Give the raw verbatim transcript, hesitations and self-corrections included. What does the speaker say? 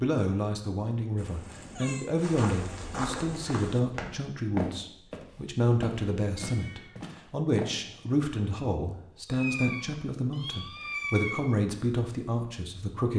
Below lies the winding river, and over yonder you still see the dark Chantry woods, which mount up to the bare summit, on which, roofed and whole, stands that chapel of the Martyr, where the comrades beat off the archers of the crooked